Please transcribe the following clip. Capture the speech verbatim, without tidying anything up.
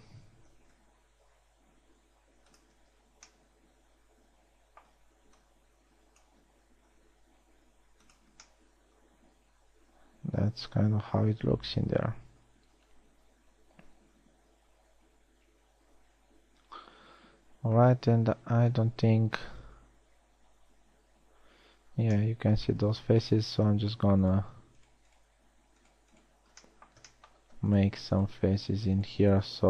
That's kind of how it looks in there. Alright, and I don't think, yeah, you can see those faces, so I'm just gonna make some faces in here so